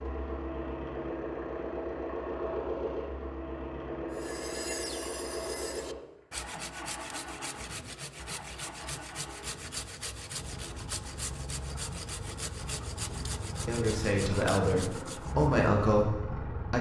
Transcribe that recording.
The younger say to the elder, "Oh, my uncle,